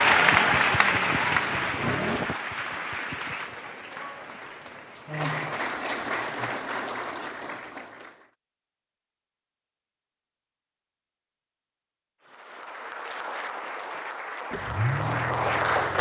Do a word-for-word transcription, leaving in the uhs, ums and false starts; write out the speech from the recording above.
(no speech)